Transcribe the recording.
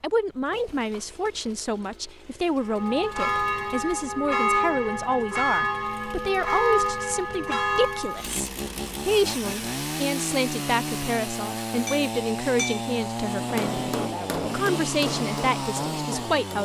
I wouldn't mind my misfortunes so much if they were romantic, as Mrs. Morgan's heroines always are, but they are always just simply ridiculous. Occasionally, Anne slanted back her parasol and waved an encouraging hand to her friend. Conversation at that distance was quite out